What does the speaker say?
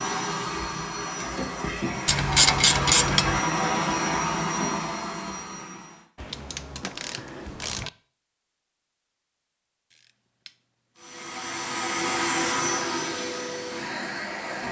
(no speech)